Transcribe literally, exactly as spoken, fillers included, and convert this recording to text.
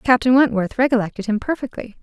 Captain Wentworth recollected him perfectly.